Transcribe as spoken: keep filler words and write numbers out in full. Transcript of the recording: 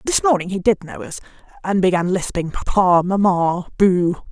This morning he did know us, and began lisping, Papa, Mamma, Boo.